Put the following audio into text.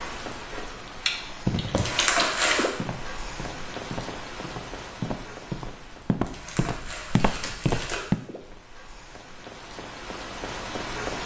(no speech)